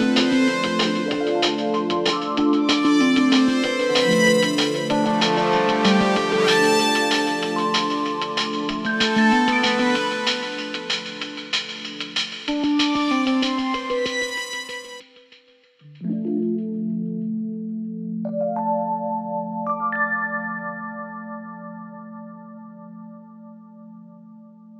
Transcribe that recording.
(no speech)